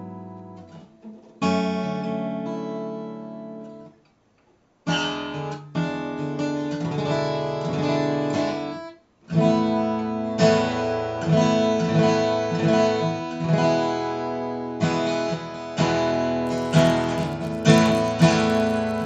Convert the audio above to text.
(no speech)